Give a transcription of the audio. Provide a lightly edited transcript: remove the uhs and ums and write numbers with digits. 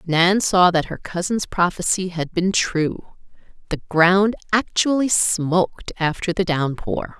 Nan saw that her cousin's prophecy had been true. The ground actually smoked after the downpour.